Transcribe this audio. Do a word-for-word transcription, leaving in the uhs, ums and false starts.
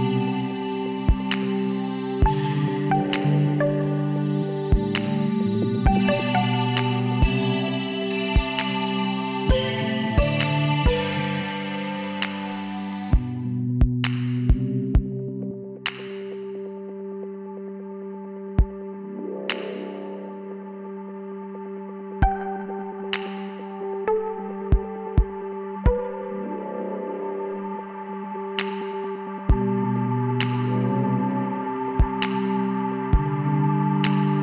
(no speech)